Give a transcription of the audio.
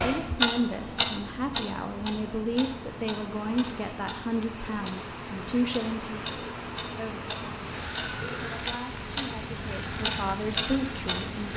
They had planned this in the happy hour when they believed that they were going to get that £100 in 2 shilling pieces. At last she had to take her father's fruit tree